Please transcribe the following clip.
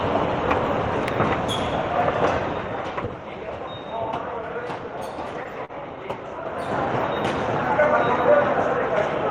(no speech)